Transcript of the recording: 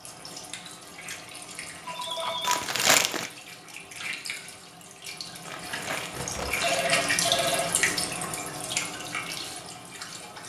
(no speech)